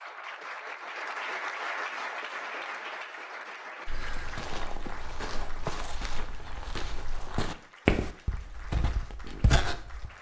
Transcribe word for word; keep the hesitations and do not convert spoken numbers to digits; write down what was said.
(no speech)